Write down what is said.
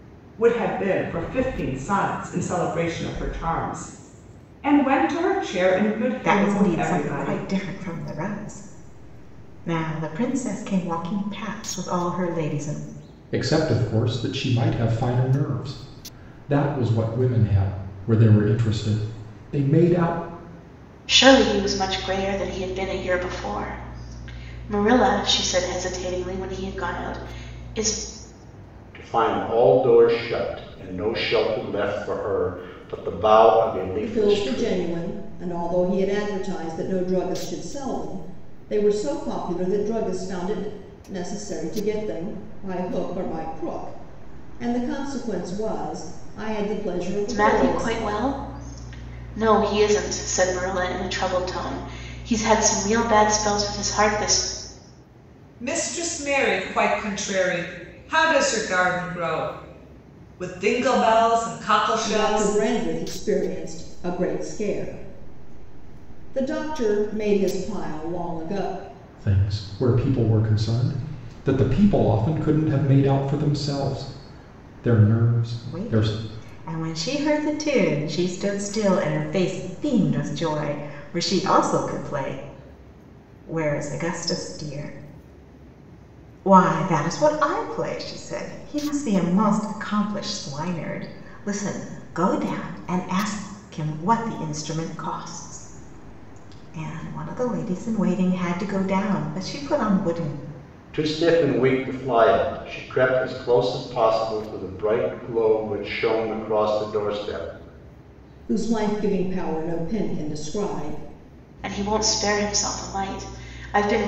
would have bid for 15 sonnets in celebration of her charms, and went to her chair in good humor. That was indeed something quite different from the rest. Now the princess came walking past with all her ladies and... Except, of course, that she might have finer nerves. That was what women had, where they were interested. They made out. Surely he was much greater than he had been a year before. Marilla, she said hesitatingly when he had gone out, is... to find all doors shut and no shelter left for her but the bough of a leafless tree. The pills were genuine, and although he had advertised that no druggist should sell them, they were so popular that druggists found it necessary to get them by hook or by crook. And the consequence was, I had the pleasure of... Is Matthew quite well? No, he isn't, said Marilla in a troubled tone. He's had some real bad spells with his heart this... Mistress Mary, quite contrary. How does your garden grow? With dingle bells and cockle shells? Dr. Brandreth experienced a great scare. The doctor made his pile long ago. Things where people were concerned, that the people often couldn't have made out for themselves. Their nerves, And when she heard the tune, she stood still and her face beamed with joy, where she also could play. Where is Augustus, dear? Why, that is what I play, she said. He must be a most accomplished swineherd. Listen, go down and ask him what the instrument costs. And one of the ladies-in-waiting had to go down, but she put on wooden. Too stiff and weak to fly up, she crept as close as possible to the bright globe which shone across the doorstep. Whose life-giving power no pen can describe. And he won't spare himself a light. I've been